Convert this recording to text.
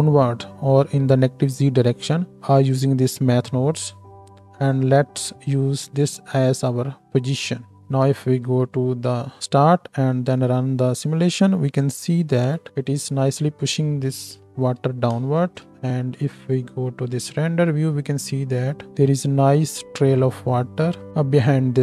downward or in the negative z direction are using this math nodes, and let's use this as our position. Now if we go to the start and then run the simulation, we can see that it is nicely pushing this water downward. And if we go to this render view, we can see that there is a nice trail of water behind this